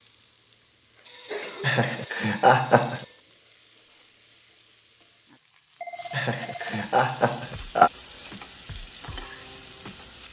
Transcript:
(no speech)